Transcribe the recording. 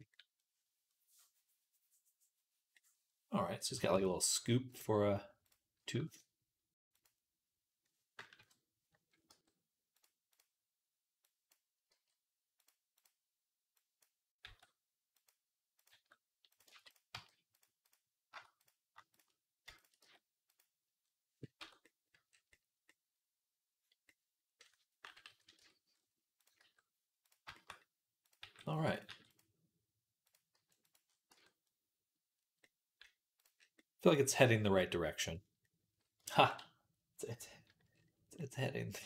All right, so it's got like a little scoop for a tooth. All right. I feel like it's heading the right direction. Ha! It's heading